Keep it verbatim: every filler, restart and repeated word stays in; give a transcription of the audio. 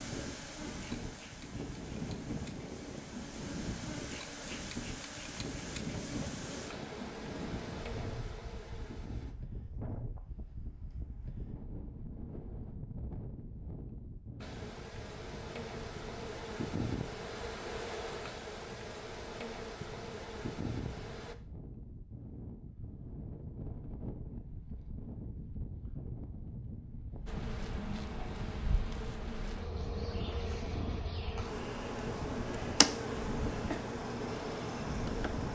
(no speech)